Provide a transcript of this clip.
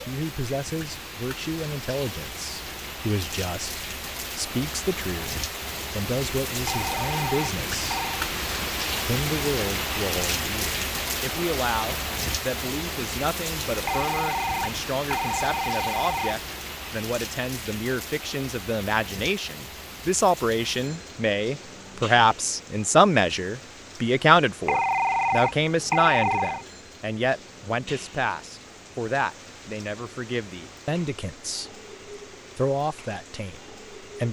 He who possesses virtue and intelligence, who is just, speaks the truth, and does what is his own business, him the world will hold dear. If we allow that belief is nothing but a firmer and stronger conception of an object than what attends the mere fictions of the imagination, this operation may, perhaps in some measure, be accounted for. Thou camest nigh unto them, and yet wentest past, for that they never forgive thee. Mendicants, throw off that taint,